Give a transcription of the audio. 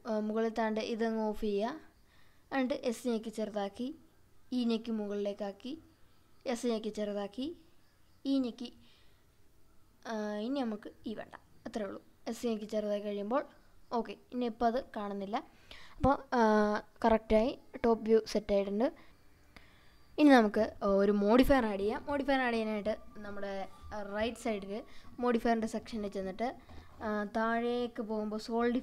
മുകളിൽ താണ്ട് ഇതങ്ങ് ഓഫ് ചെയ്യുക. എന്നിട്ട് എസ് ഞെക്കി ചെറുതാക്കി, ഈ ഞെക്കി മുകളിലേക്കാക്കി, എസ് ഞെക്കി ചെറുതാക്കി, ഈ ഞെക്കി. ഇനി നമുക്ക് ഈ വേണ്ട, അത്രേ ഉള്ളൂ. എസ് ഞെക്കി ചെറുതാക്കി കഴിയുമ്പോൾ ഓക്കെ. ഇനി ഇപ്പോൾ അത് കാണുന്നില്ല. അപ്പോൾ കറക്റ്റായി ടോപ്പ് വ്യൂ സെറ്റായിട്ടുണ്ട്. ഇനി നമുക്ക് ഒരു മോഡിഫയർ ആഡ് ചെയ്യാം. മോഡിഫയർ ആഡ് ചെയ്യാനായിട്ട് നമ്മുടെ റൈറ്റ് സൈഡിൽ മോഡിഫയറിൻ്റെ സെക്ഷനിൽ ചെന്നിട്ട് താഴേക്ക് പോകുമ്പോൾ